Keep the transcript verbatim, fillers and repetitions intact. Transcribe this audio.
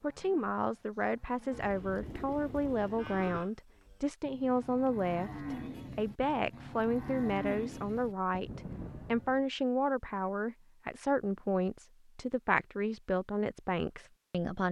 For two miles, the road passes over tolerably level ground, distant hills on the left, a beck flowing through meadows on the right, and furnishing water power, at certain points, to the factories built on its banks. Upon